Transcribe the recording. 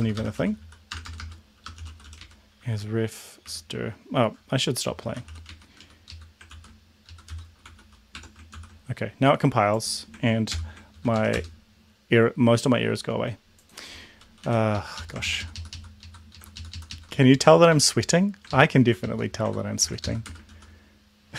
even a thing. Is riff stir. Oh, I should stop playing. Okay, now it compiles and most of my errors go away. Gosh. Can you tell that I'm sweating? I can definitely tell that I'm sweating.